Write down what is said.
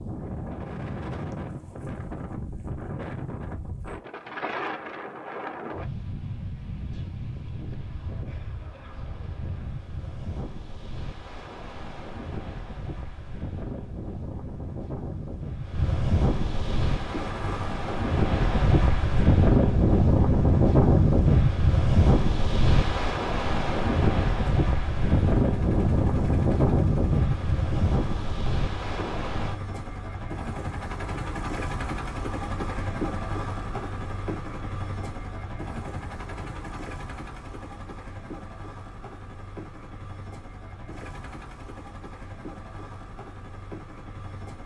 (no speech)